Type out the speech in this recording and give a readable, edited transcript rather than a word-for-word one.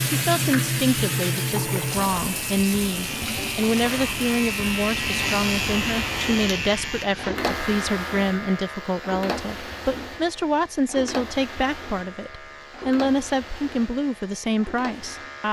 She felt instinctively that this was wrong and mean, and whenever the feeling of remorse was strong within her, she made a desperate effort to please her grim and difficult relative. But Mr. Watson says he'll take back part of it, and let us have pink and blue for the same price.